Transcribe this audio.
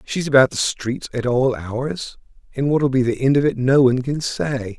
She's about the streets at all hours, and what'll be the end of it no one can say.